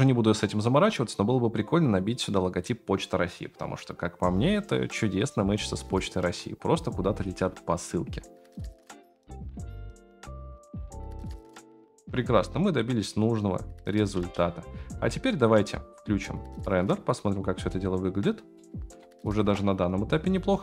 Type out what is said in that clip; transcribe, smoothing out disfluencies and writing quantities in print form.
Не буду с этим заморачиваться, но было бы прикольно набить сюда логотип Почта России, потому что, как по мне, это чудесно мэчится с Почтой России. Просто куда-то летят посылки. Прекрасно, мы добились нужного результата. А теперь давайте включим рендер, посмотрим, как все это дело выглядит. Уже даже на данном этапе неплохо.